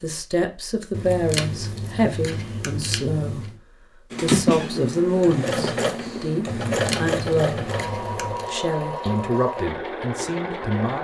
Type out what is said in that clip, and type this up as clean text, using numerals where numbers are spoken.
The steps of the bearers, heavy and slow, the sobs of the mourners, deep and low. Shelley interrupted and seemed to mock